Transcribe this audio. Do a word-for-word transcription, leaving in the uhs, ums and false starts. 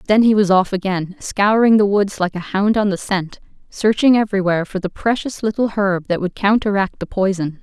Then he was off again, scouring the woods like a hound on the scent, searching everywhere for the precious little herb that would counteract the poison.